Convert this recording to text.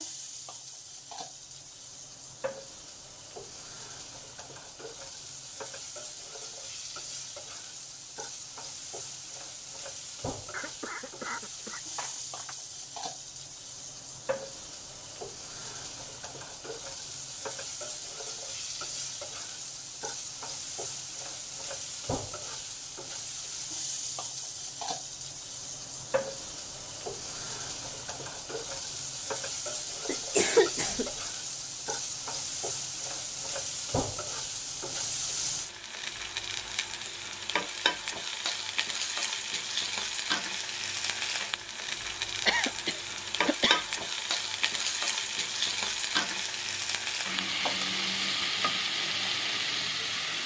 (no speech)